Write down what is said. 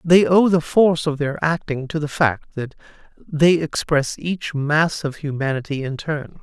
They owe the force of their acting to the fact that they express each mass of humanity in turn.